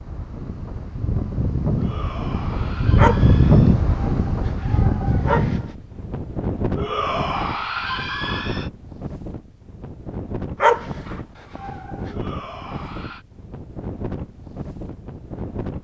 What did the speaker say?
(no speech)